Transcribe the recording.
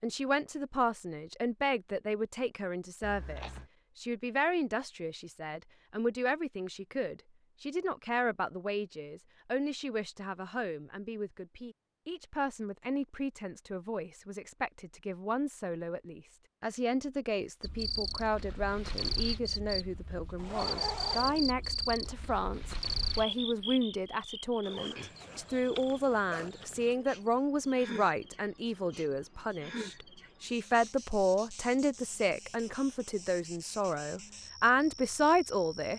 and she went to the parsonage and begged that they would take her into service. She would be very industrious, she said, and would do everything she could. She did not care about the wages, only she wished to have a home and be with good people. Each person with any pretense to a voice was expected to give one solo at least. As he entered the gates, the people crowded round him, eager to know who the pilgrim was. Guy next went to France, where he was wounded at a tournament. Through all the land, seeing that wrong was made right and evildoers punished. She fed the poor, tended the sick, and comforted those in sorrow. And besides all this,